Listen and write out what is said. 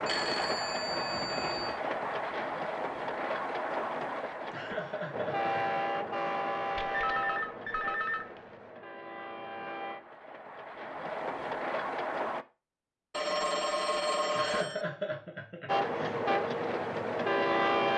(no speech)